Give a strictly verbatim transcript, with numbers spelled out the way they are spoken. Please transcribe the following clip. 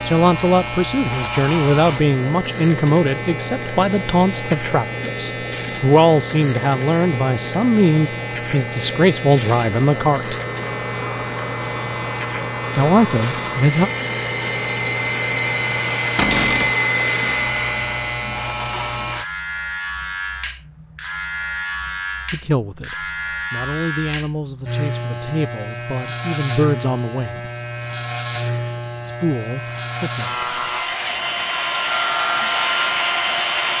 Sir Lancelot pursued his journey without being much incommoded except by the taunts of travelers, who all seemed to have learned by some means his disgraceful drive in the cart. Now Arthur is up. To kill with it, not only the animals of the chase for the table, but even birds on the wing. Spool, footnote.